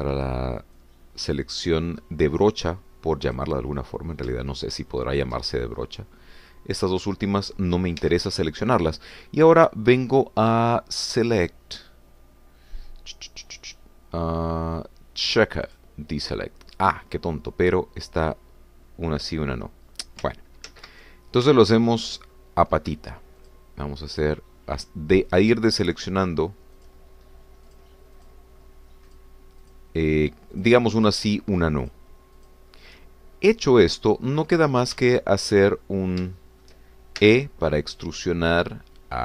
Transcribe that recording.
la selección de brocha, por llamarla de alguna forma. En realidad no sé si podrá llamarse de brocha. Estas dos últimas no me interesa seleccionarlas. Y ahora vengo a Select, Checker Deselect. Ah, qué tonto, pero está una sí, una no. Bueno, entonces lo hacemos a patita. Vamos a hacer a ir deseleccionando, digamos una sí, una no. Hecho esto, no queda más que hacer un E para extrusionar